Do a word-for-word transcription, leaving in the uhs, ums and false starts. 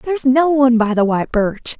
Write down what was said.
There's no one by the white birch.